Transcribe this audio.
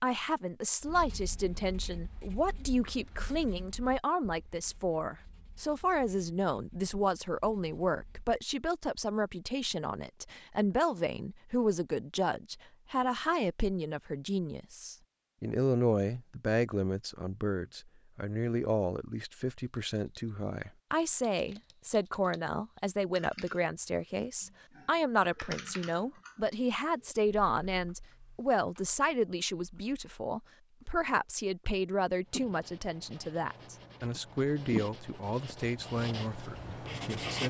I haven't the slightest intention. What do you keep clinging to my arm like this for?" So far as is known, this was her only work, but she built up some reputation on it, and Belvane, who was a good judge, had a high opinion of her genius. In Illinois, the bag limits on birds are nearly all at least 50% too high. "I say," said Coronel as they went up the grand staircase, "I am not a prince, you know." But he had stayed on and, well, decidedly she was beautiful. Perhaps he had paid rather too much attention to that. On a square deal to all the states lying northward, she had